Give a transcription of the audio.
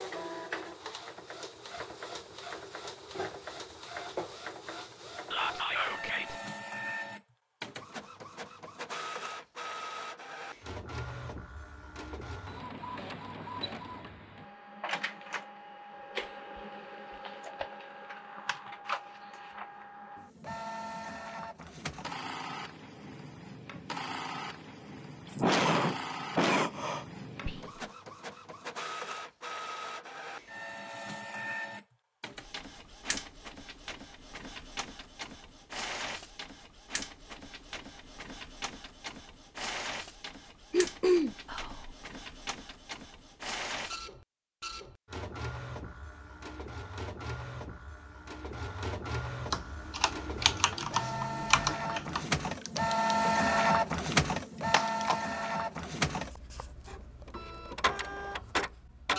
(no speech)